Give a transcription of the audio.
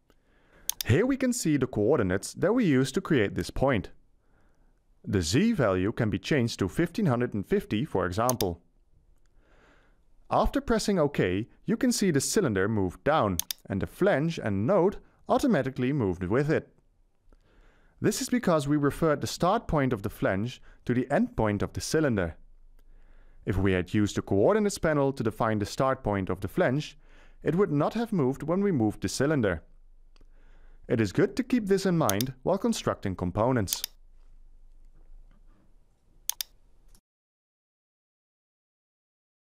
Here we can see the coordinates that we used to create this point. The z value can be changed to 1550, for example. After pressing OK, you can see the cylinder move down, and the flange and node automatically moved with it. This is because we referred the start point of the flange to the end point of the cylinder. If we had used the coordinates panel to define the start point of the flange, it would not have moved when we moved the cylinder. It is good to keep this in mind while constructing components.